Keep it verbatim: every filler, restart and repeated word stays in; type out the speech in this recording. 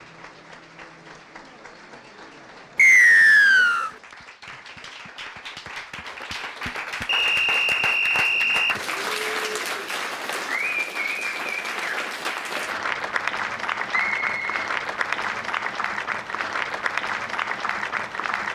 (no speech)